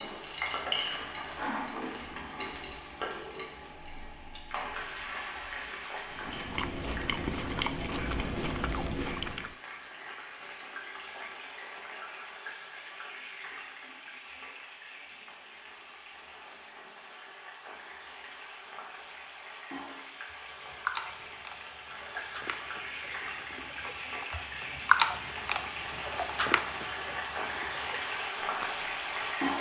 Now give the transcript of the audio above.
(no speech)